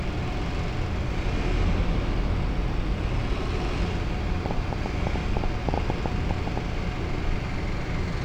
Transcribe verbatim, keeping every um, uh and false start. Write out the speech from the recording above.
(no speech)